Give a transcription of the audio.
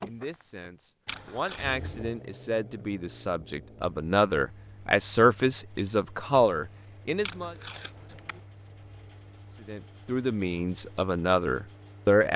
In this sense, one accident is said to be the subject of another, as surface is of color, inasmuch as accident through the means of another